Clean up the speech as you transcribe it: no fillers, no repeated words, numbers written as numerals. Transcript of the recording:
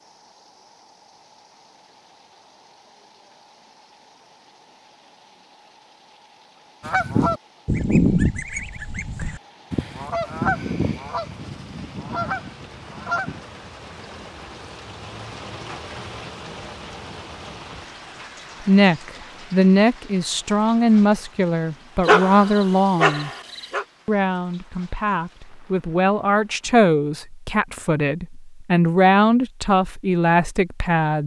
Neck. The neck is strong and muscular, but rather long. Round, compact, with well-arched toes, cat-footed, and round, tough, elastic pads.